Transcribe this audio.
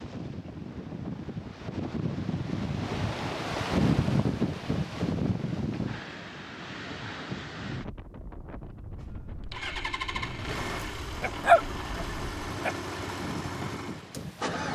(no speech)